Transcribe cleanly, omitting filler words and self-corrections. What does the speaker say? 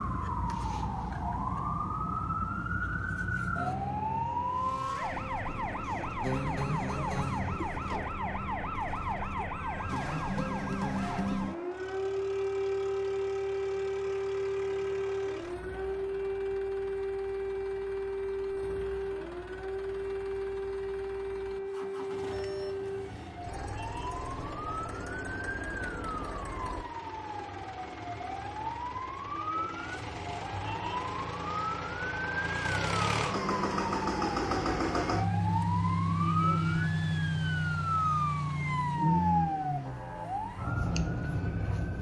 (no speech)